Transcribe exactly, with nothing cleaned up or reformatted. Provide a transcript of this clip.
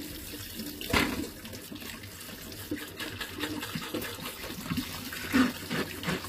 (no speech)